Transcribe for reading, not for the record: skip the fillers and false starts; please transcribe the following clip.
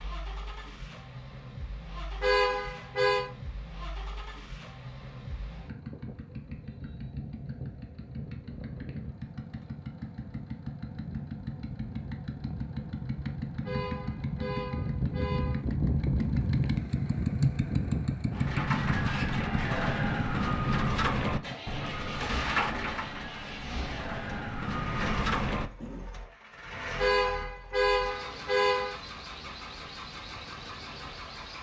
(no speech)